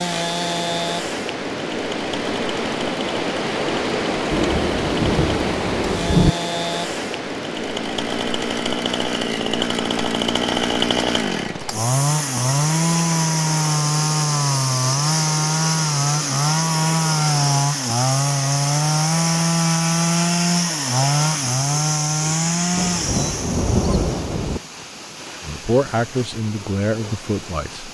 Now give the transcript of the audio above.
4 actors in the glare of the footlights.